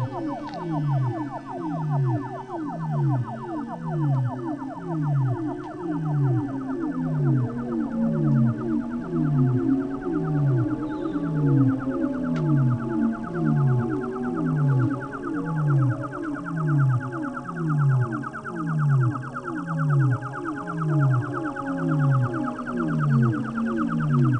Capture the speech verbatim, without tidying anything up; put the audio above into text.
(no speech)